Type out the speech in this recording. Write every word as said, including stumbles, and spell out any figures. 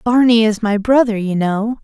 Barney is my brother, you know.